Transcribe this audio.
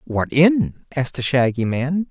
"What in?" asked the Shaggy Man.